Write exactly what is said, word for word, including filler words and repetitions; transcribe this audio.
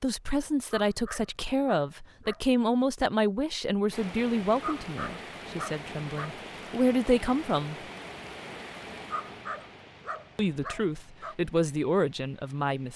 Those presents that I took such care of, that came almost at my wish and were so dearly welcome to me, she said, trembling. Where did they come from? To tell you the truth, it was the origin of my mistakes.